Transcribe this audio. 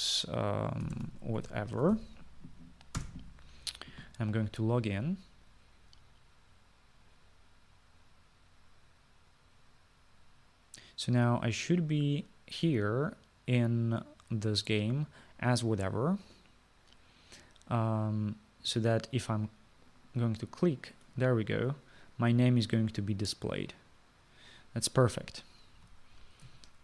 whatever. I'm going to log in. So now I should be here in this game as whatever, so that if I'm going to click, there we go, my name is going to be displayed. That's perfect.